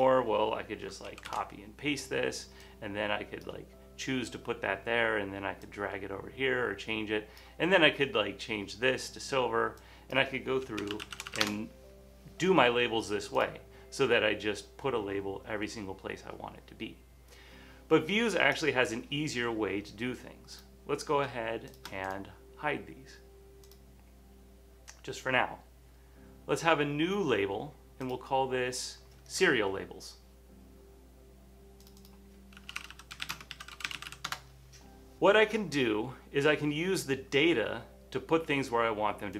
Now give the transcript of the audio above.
more, well, I could just like copy and paste this, and then I could like choose to put that there, and then I could drag it over here or change it, and then I could like change this to silver, and I could go through and do my labels this way so that I just put a label every single place I want it to be. But Views actually has an easier way to do things. Let's go ahead and hide these, just for now. Let's have a new label, and we'll call this Serial Labels. What I can do is I can use the data to put things where I want them to